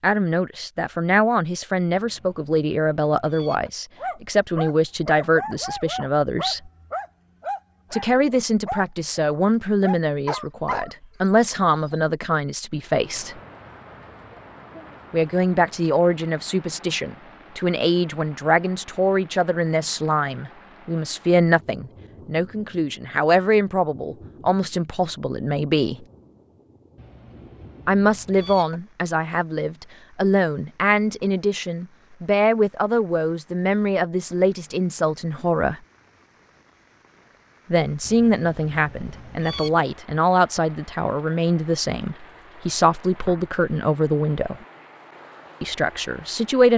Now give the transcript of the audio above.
Adam noticed that from now on his friend never spoke of Lady Arabella otherwise, except when he wished to divert the suspicion of others. To carry this into practice, sir, one preliminary is required, unless harm of another kind is to be faced. We are going back to the origin of superstition, to an age when dragons tore each other in their slime. We must fear nothing, no conclusion, however improbable, almost impossible it may be. I must live on, as I have lived, alone, and, in addition, bear with other woes the memory of this latest insult and horror. Then, seeing that nothing happened, and that the light and all outside the tower remained the same, he softly pulled the curtain over the window. The structure, situated